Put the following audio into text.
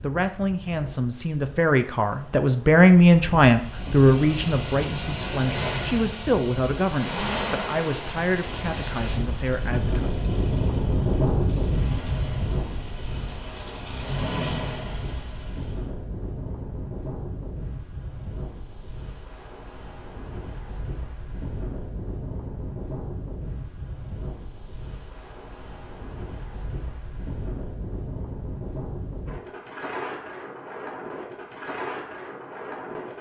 The rattling hansom seemed a fairy car that was bearing me in triumph through a region of brightness and splendor. She was still without a governess, but I was tired of catechizing the fair Agatha.